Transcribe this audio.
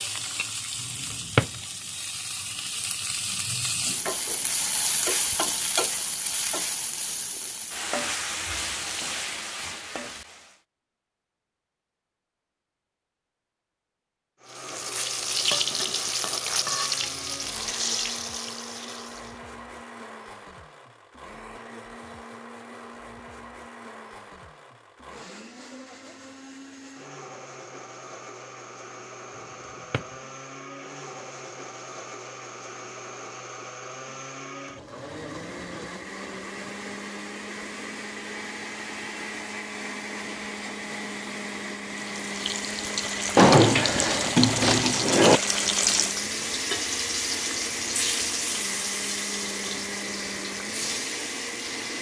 (no speech)